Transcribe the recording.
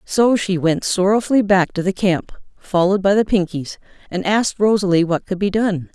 So she went sorrowfully back to the camp, followed by the Pinkies, and asked Rosalie what could be done.